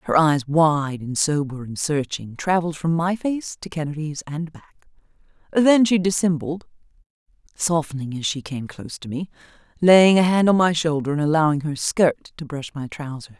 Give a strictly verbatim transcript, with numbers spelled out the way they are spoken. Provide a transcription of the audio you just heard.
Her eyes, wide and sober and searching, travelled from my face to Kennedy's and back. Then she dissembled, softening as she came close to me, laying a hand on my shoulder and allowing her skirt to brush my trouser.